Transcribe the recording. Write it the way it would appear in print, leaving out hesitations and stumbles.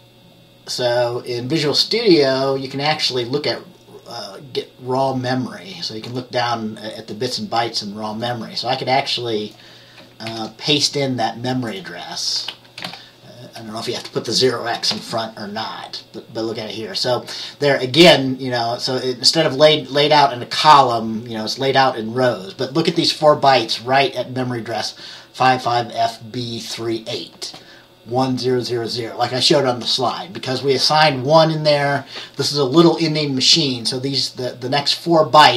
So in Visual Studio, you can actually look at get raw memory. So you can look down at the bits and bytes in raw memory. So I could actually paste in that memory address. I don't know if you have to put the 0x in front or not, but look at it here. So there again, you know, so instead of laid out in a column, you know, it's laid out in rows. But look at these 4 bytes right at memory address 55FB38. 1000, like I showed on the slide, because we assigned 1 in there. This is a little inane machine, so the next 4 bytes